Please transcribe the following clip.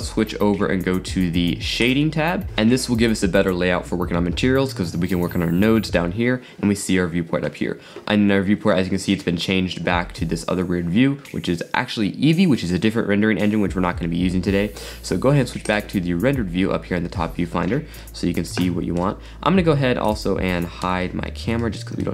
switch over and go to the shading tab, and this will give us a better layout for working on materials because we can work on our nodes down here and we see our viewport up here. And in our viewport, as you can see, it's been changed back to this other weird view, which is actually Eevee, which is a different rendering engine, which we're not going to be using today. So go ahead and switch back to the rendered view up here in the top viewfinder so you can see what you want. I'm going to go ahead also and hide my camera just because we don't